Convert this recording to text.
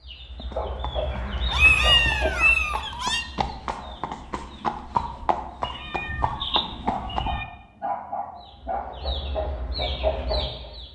(no speech)